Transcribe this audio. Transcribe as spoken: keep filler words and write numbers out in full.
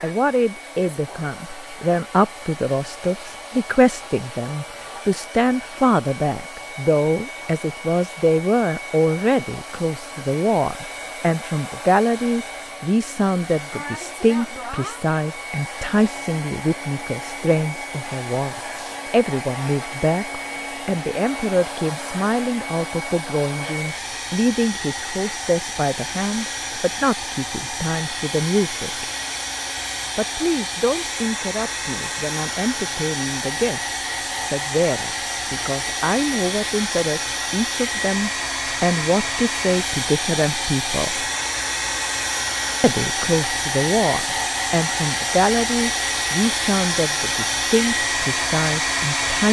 awarded Edeka ran up to the Rostovs, requesting them to stand farther back, though as it was they were already close to the wall, and from the gallery resounded the distinct, precise, enticingly rhythmical strains of a waltz. Everyone moved back, and the emperor came smiling out of the drawing room, leading his hostess by the hand, but not keeping time to the music. "But please don't interrupt me when I'm entertaining the guests," said Vera, "because I know what interests each of them and what to say to different people." Very close to the wall, and from the gallery resounded the distinct, precise, and